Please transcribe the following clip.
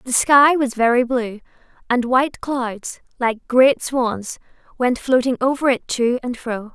The sky was very blue, and white clouds, like great swans, went floating over it to and fro.